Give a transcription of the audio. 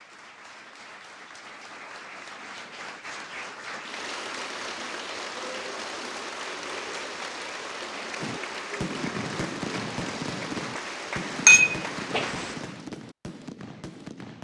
(no speech)